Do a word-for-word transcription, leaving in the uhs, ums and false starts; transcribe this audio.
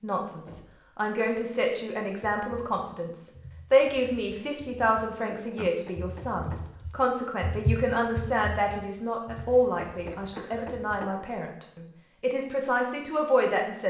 "Nonsense. I am going to set you an example of confidence. They give me fifty thousand francs a year to be your son. Consequently, you can understand that it is not at all likely I shall ever deny my parent. It is precisely to avoid that necessity that M.